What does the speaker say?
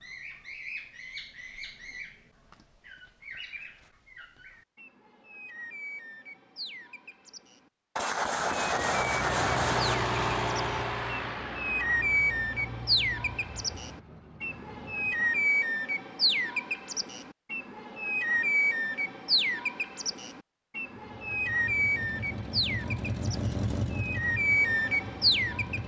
(no speech)